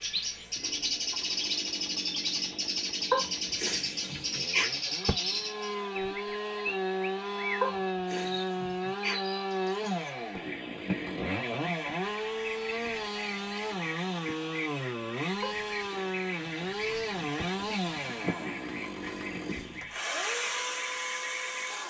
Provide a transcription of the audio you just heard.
(no speech)